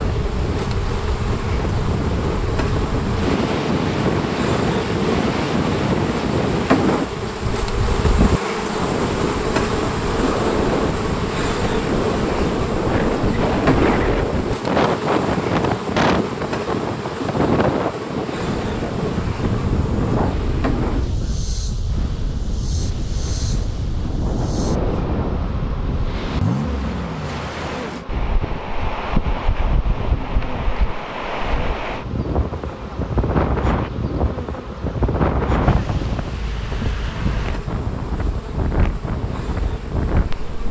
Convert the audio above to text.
(no speech)